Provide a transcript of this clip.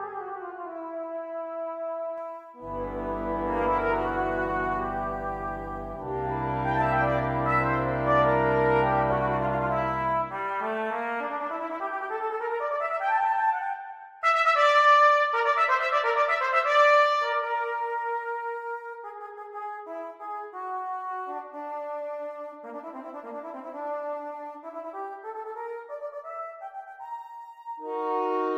(no speech)